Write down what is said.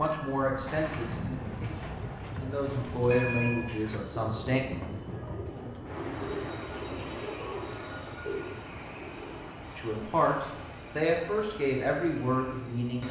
much more extensive communication, and those employer languages are some sting. To impart, they at first gave every word the meaning